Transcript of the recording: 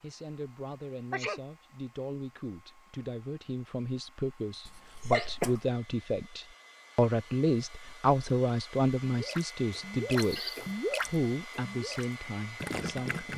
His younger brother and myself did all we could to divert him from his purpose, but without effect, or at least authorized one of my sisters to do it, who at the same time sunk